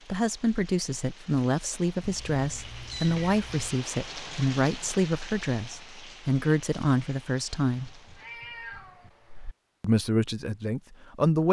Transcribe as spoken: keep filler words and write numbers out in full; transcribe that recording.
The husband produces it from the left sleeve of his dress, and the wife receives it from the right sleeve of her dress and girds it on for the first time. Mister Richards at length on the way